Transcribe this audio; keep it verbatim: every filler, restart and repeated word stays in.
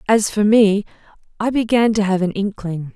As for me, I began to have an inkling.